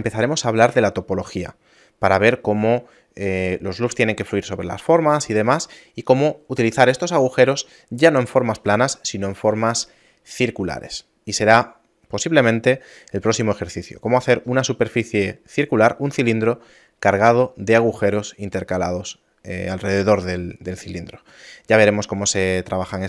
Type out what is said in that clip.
empezaremos a hablar de la topología, para ver cómo los loops tienen que fluir sobre las formas y demás, y cómo utilizar estos agujeros ya no en formas planas, sino en formas circulares. Y será posiblemente el próximo ejercicio, cómo hacer una superficie circular, un cilindro cargado de agujeros intercalados alrededor del cilindro. Ya veremos cómo se trabajan